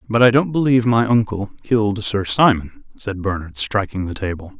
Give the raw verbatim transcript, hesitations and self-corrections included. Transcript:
"But I don't believe my uncle killed Sir Simon," said Bernard, striking the table.